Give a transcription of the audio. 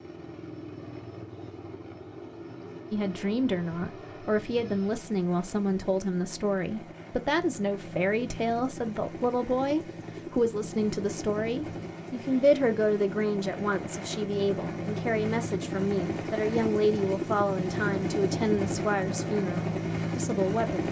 He had dreamed or not, or if he had been listening while someone told him the story. "But that is no fairy tale," said the little boy, who was listening to the story. "You can bid her go to the Grange at once, if she be able, and carry a message from me, that our young lady will follow in time to attend the squire's funeral. Possible weapon